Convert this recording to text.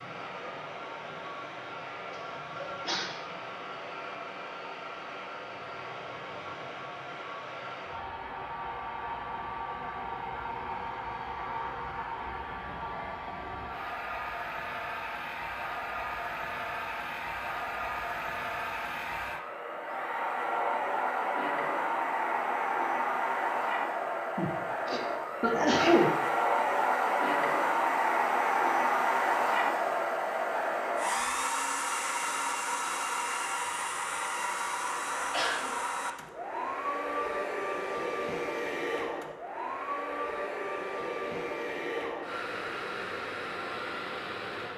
(no speech)